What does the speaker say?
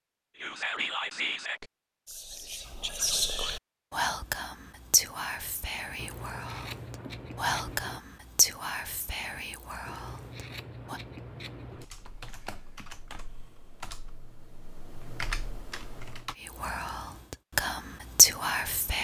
Use any light music. Welcome to our fairy world. Welcome to our fairy world. Come to our fairy